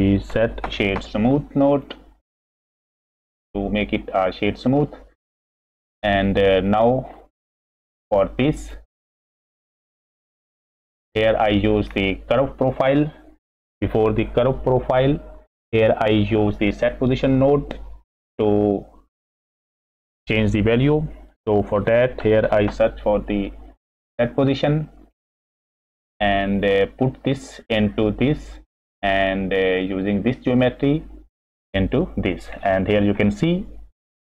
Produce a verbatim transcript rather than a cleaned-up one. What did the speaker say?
We set shade smooth node to make it uh, shade smooth. And uh, now for this, here I use the curve profile. Before the curve profile, here I use the set position node to change the value. So for that, here I search for the set position and uh, put this into this, and uh, using this geometry into this, and here you can see